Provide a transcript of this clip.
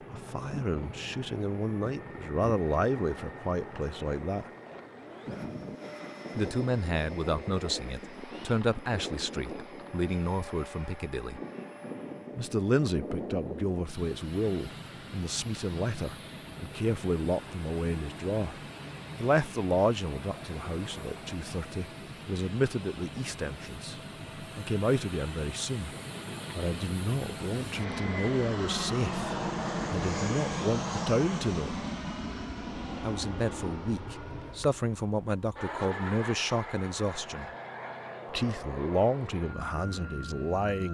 fire and shooting in one night was rather lively for a quiet place like that. The two men had, without noticing it, turned up Ashley Street, leading northward from Piccadilly. Mr. Lindsay picked up Gilverthwaite's will and the Smeaton letter and carefully locked them away in his drawer. He left the lodge and went up to the house about 2:30. He was admitted at the east entrance and came out again very soon. But I did not want him to know I was safe. I did not want the town to know. I was in bed for a week, suffering from what my doctor called nervous shock and exhaustion. Keith longed to get my hands on his lying